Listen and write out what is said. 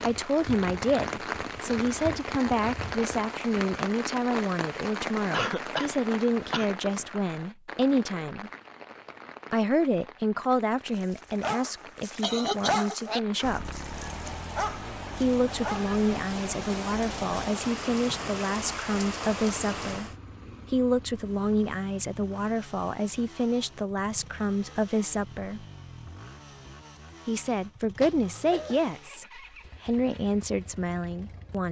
I told him I did. So he said to come back this afternoon anytime I wanted, or tomorrow. He said he didn't care just when. Anytime. I heard it and called after him and asked if he didn't want me to finish up. He looked with longing eyes at the waterfall as he finished the last crumbs of his supper. He looked with longing eyes at the waterfall as he finished the last crumbs of his supper. He said, "For goodness sake, yes." Henry answered, smiling.